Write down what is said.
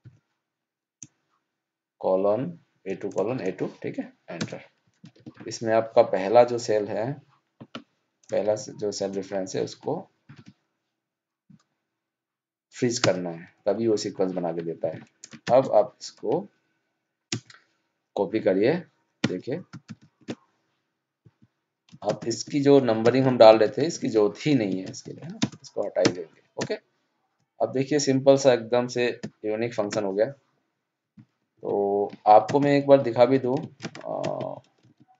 Colon A2 ठीक है, enter. इसमें आपका पहला जो सेल है, पहला जो सेल रेफरेंस है उसको फ्रीज करना है, तभी वो सीक्वेंस बना के देता है। अब आप इसको कॉपी करिए, देखिए अब इसकी जो नंबरिंग हम डाल रहे थे इसकी जरूरत ही नहीं है इसके लिए, इसको हटा ही देंगे। ओके, अब देखिए सिंपल सा एकदम से यूनिक फंक्शन हो गया। तो आपको मैं एक बार दिखा भी दूं,